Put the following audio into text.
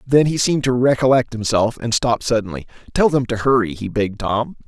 Then he seemed to recollect himself and stopped suddenly. "Tell them to hurry," he begged Tom.